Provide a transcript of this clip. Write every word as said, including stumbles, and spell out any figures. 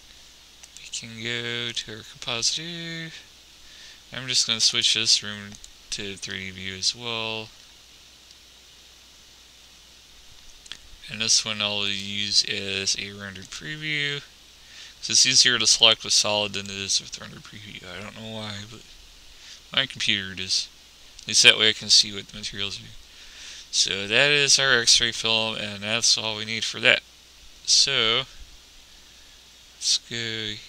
We can go to our compositor. I'm just going to switch this room to three D view as well. And this one I'll use as a rendered preview. So it's easier to select with solid than it is with rendered preview. I don't know why, but my computer it is. At least that way I can see what the materials are. So that is our X-ray film, and that's all we need for that. So let's go